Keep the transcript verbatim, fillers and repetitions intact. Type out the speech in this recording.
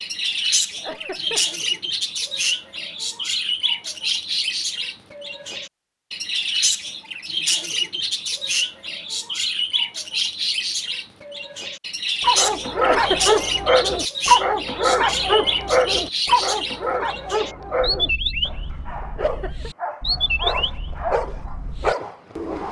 (no speech)